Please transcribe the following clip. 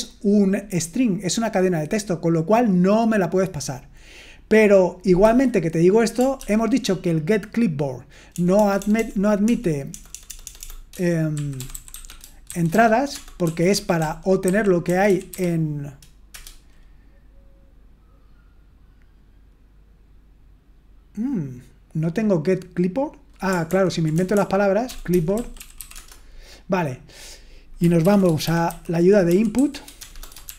un string, es una cadena de texto, con lo cual no me la puedes pasar. Pero igualmente que te digo esto, hemos dicho que el getClipboard no admite entradas, porque es para obtener lo que hay en no tengo getClipboard. Ah, claro, si me invento las palabras, clipboard. Vale, y nos vamos a la ayuda de input.